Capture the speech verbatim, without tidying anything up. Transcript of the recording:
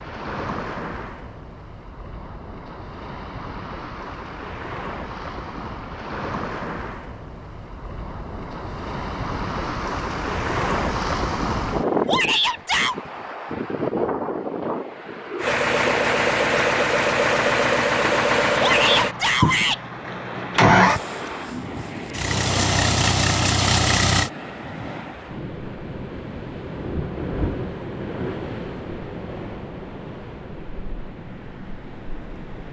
(no speech)